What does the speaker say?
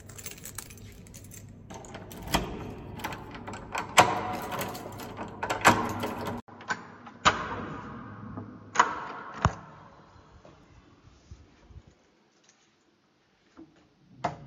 (no speech)